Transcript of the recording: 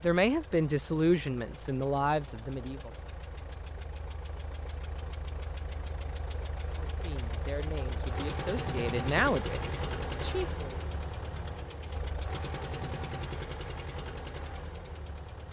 There may have been disillusionments in the lives of the medieval seen that their names would be associated nowadays, chiefly